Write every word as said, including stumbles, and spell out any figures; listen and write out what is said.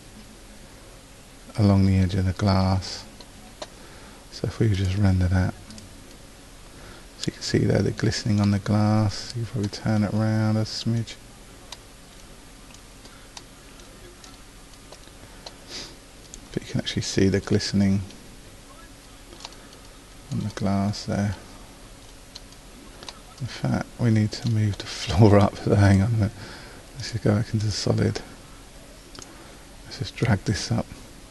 along the edge of the glass. So if we just render that, so you can see there the glistening on the glass. You can probably turn it around a smidge. But you can actually see the glistening on the glass there. In fact, we need to move the floor up. So hang on a minute. Let's just go back into solid. Let's just drag this up.